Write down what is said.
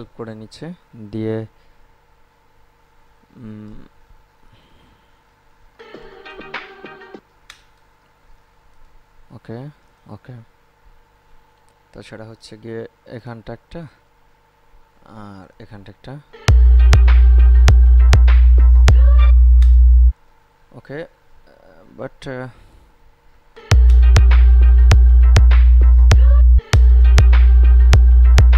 করে নিচ্ছে দিয়ে ওকে ওকে তো সেটা হচ্ছে গিয়ে এখানটা একটা আর এখানটা একটা ওকে বাট